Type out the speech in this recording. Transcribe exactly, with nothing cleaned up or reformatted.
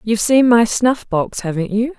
You've seen my snuff box, haven't you?